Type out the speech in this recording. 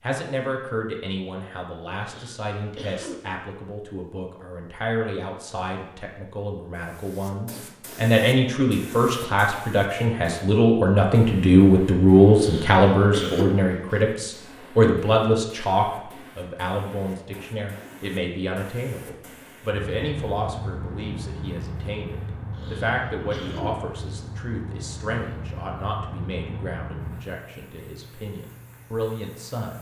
Has it never occurred to anyone how the last deciding tests applicable to a book are entirely outside of technical and grammatical ones, and that any truly first-class production has little or nothing to do with the rules and calibers of ordinary critics, or the bloodless chalk of Aladborn's dictionary? It may be unattainable, but if any philosopher believes that he has attained it, the fact that what he offers as the truth is strange ought not to be made a ground of rejection to his opinion. Brilliant sun.